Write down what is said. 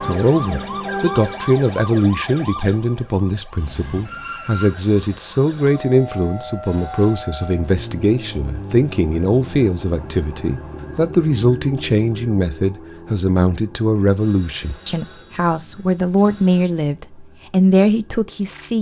Moreover, the doctrine of evolution dependent upon this principle has exerted so great an influence upon the process of investigation and thinking in all fields of activity that the resulting change in method has amounted to a revolution. House where the Lord Mayor lived, and there he took his seat